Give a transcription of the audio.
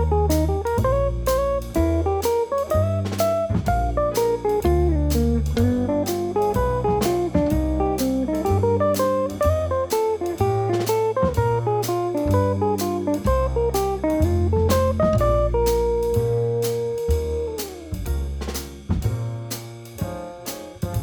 (no speech)